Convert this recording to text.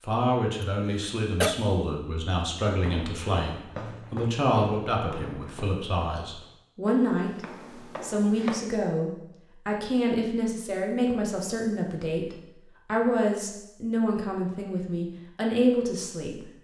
Fire, which had only slid and smouldered, was now struggling into flame, and the child looked up at him with Philip's eyes. One night, some weeks ago, I can, if necessary, make myself certain of the date, I was, no uncommon thing with me, unable to sleep.